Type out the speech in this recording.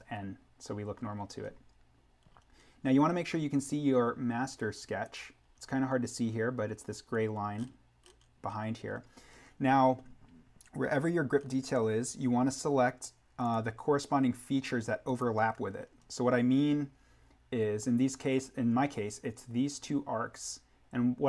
N, so we look normal to it. Now you want to make sure you can see your master sketch. It's kind of hard to see here, but it's this gray line behind here. Now, wherever your grip detail is, you want to select the corresponding features that overlap with it. So what I mean is, in my case, it's these two arcs, and what